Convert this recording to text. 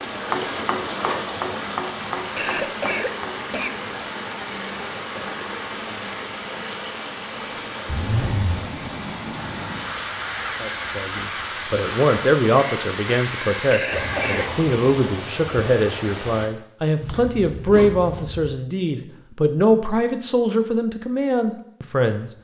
But at once every officer began to protest, and the Queen of Oogaboo shook her head as she replied, "I have plenty of brave officers indeed, but no private soldier for them to command." Friends,